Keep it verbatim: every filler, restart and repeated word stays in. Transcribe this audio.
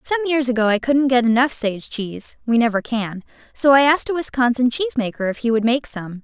Some years ago I couldn't get enough sage cheese, we never can, so I asked a Wisconsin cheesemaker if he would make some.